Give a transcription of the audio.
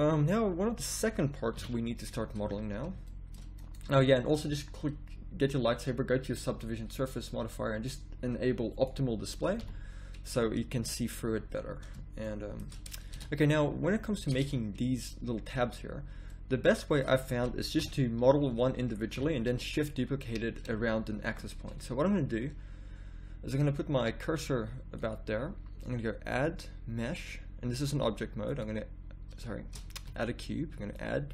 Now, one of the second parts we need to start modeling now. Oh yeah, and also just click, get your lightsaber, go to your subdivision surface modifier, and just enable optimal display, so you can see through it better. And okay, now when it comes to making these little tabs here, the best way I've found is just to model one individually and then shift duplicate it around an access point. So what I'm going to do is I'm going to put my cursor about there. I'm going to go add mesh, and this is an object mode. I'm going to, add a cube. I'm going to add